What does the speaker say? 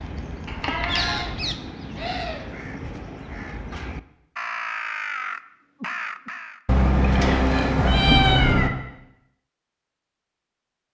(no speech)